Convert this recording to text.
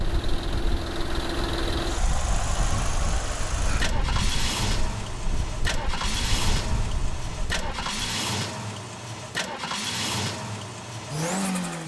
(no speech)